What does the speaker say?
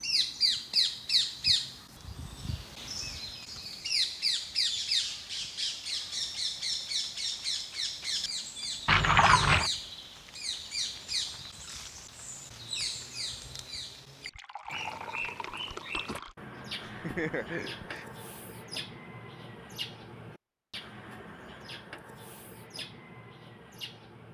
(no speech)